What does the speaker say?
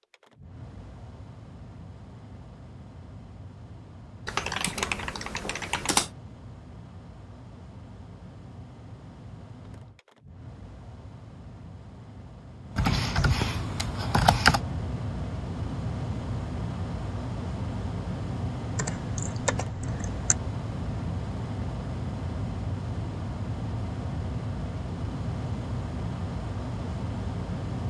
(no speech)